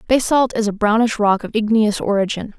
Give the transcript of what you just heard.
Basalt is a brownish rock of igneous origin.